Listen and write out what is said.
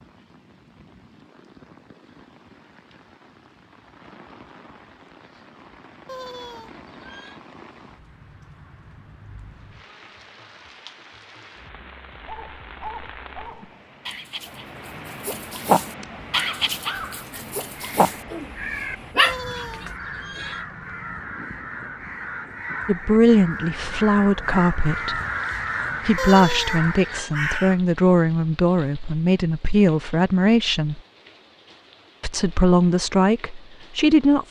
The brilliantly flowered carpet. He blushed when Dixon, throwing the drawing-room door open, made an appeal for admiration. Had prolonged the strike, she did not